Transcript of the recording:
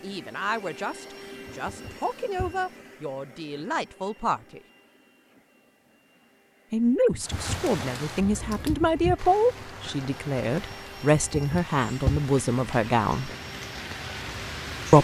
Eve and I were just talking over your delightful party. A most extraordinary thing has happened, my dear Paul, she declared, resting her hand on the bosom of her gown.